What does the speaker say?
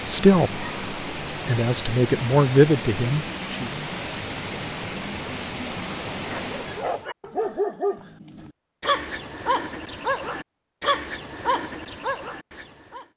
still. And as to make it more vivid to him,